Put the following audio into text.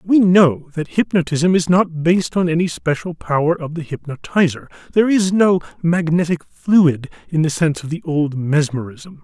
We know that hypnotism is not based on any special power of the hypnotizer. There is no magnetic fluid in the sense of the old mesmerism.